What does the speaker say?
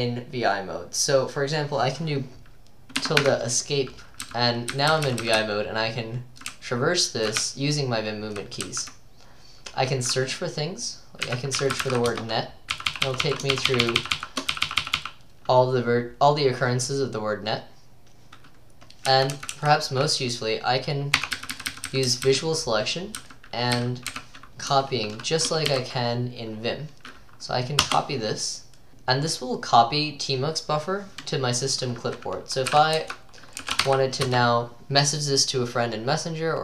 in VI mode. So for example, I can do ~escape, and now I'm in VI mode, and I can traverse this using my Vim movement keys. I can search for things. Like I can search for the word net. It'll take me through all the occurrences of the word net. And perhaps most usefully, I can use visual selection and copying just like I can in Vim. So I can copy this, and this will copy tmux buffer to my system clipboard. So if I wanted to now message this to a friend in Messenger,